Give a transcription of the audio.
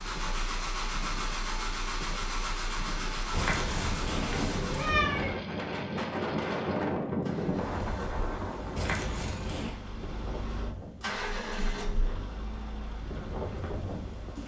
(no speech)